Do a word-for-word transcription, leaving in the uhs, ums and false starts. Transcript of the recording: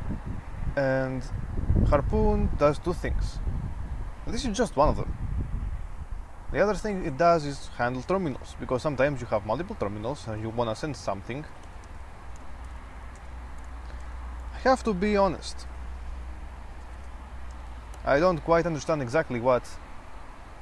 And Harpoon does two things. This is just one of them. The other thing it does is handle terminals, because sometimes you have multiple terminals and you want to send something. I have to be honest, I don't quite understand exactly what